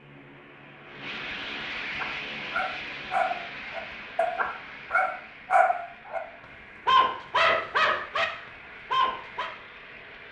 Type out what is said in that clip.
(no speech)